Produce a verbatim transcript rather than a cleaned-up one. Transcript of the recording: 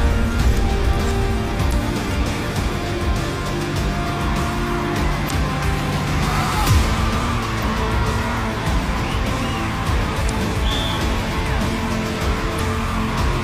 (no speech)